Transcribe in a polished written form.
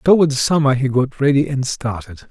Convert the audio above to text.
Towards summer he got ready and started.